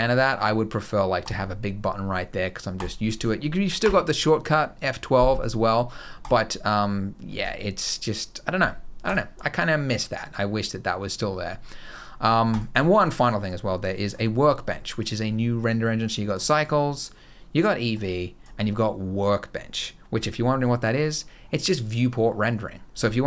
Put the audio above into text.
of that, I would prefer like to have a big button right there because I'm just used to it. You've still got the shortcut F12 as well, but yeah, it's just, I don't know. I kind of miss that. I wish that was still there. And one final thing as well, there is a workbench, which is a new render engine. So you got cycles, you got Eevee, and you've got workbench, which if you're wondering what that is, it's just viewport rendering. So if you